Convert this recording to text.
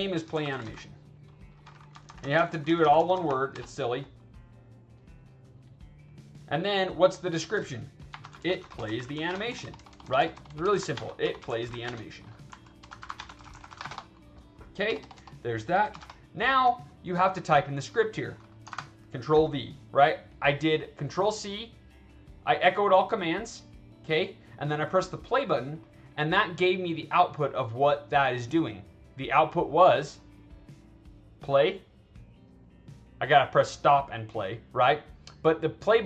name is play animation. And you have to do it all one word. It's silly. And then what's the description? It plays the animation, right? Really simple. It plays the animation. Okay, there's that. Now you have to type in the script here. Control V, right? I did Control C. I echoed all commands, okay? And then I pressed the play button, and that gave me the output of what that is doing. The output was play. I gotta press stop and play, right? But the play